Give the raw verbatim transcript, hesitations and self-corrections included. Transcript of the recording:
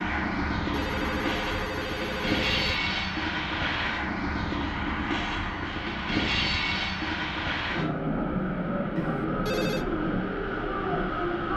(no speech)